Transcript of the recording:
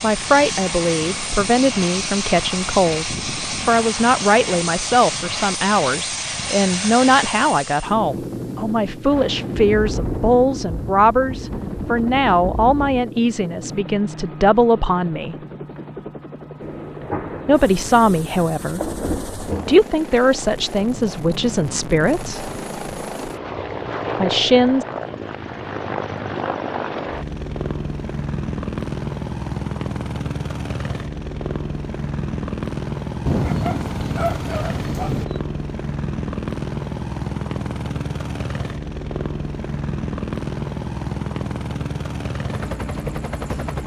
My fright, I believe, prevented me from catching cold, for I was not rightly myself for some hours, and know not how I got home. Oh, my foolish fears of bulls and robbers, for now all my uneasiness begins to double upon me. Nobody saw me, however. Do you think there are such things as witches and spirits? My shins